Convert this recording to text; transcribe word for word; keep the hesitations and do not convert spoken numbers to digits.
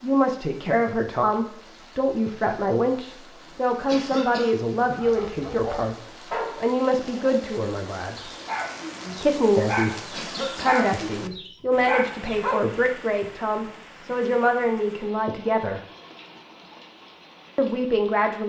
You must take care of her, Tom. Don't you fret, my wench. There'll come somebody as'll love you and take your part. And you must be good to her, my lad. Kiss me, Bessie. Come, Bessie. You'll manage to pay for a brick grave, Tom, so as your mother and me can lie together. The weeping gradually